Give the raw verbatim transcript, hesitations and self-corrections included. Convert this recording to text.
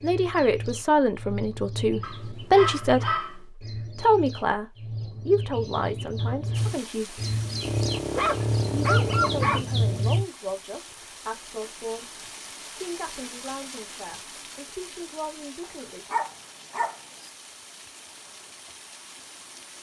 Lady Harriet was silent for a minute or two. Then she said, "Tell me, Claire, you've told lies sometimes, haven't you?" "You don't tell them her wrong, Roger," asked Osborne. Seeing that Missus Lounging, Claire, and speaking rather indifferently.